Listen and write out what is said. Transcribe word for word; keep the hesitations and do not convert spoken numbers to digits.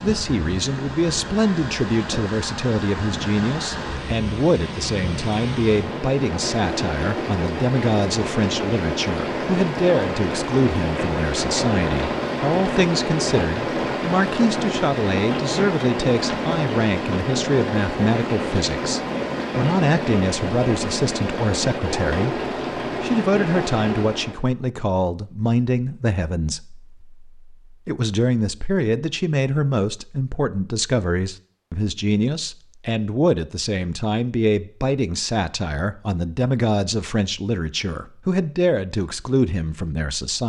This, he reasoned, would be a splendid tribute to the versatility of his genius, and would at the same time be a biting satire on the demigods of French literature, who had dared to exclude him from their society. All things considered, the Marquis du Châtelet deservedly takes high rank in the history of mathematical physics. When not acting as her brother's assistant or secretary, she devoted her time to what she quaintly called minding the heavens. It was during this period that she made her most important discoveries of his genius, and would at the same time be a biting satire on the demigods of French literature, who had dared to exclude him from their society.